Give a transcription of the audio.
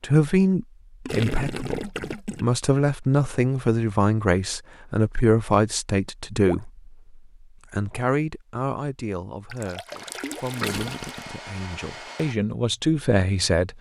To have been impeccable must have left nothing for the divine grace and a purified state to do, and carried our ideal of her from woman to angel. The occasion was too fair, he said,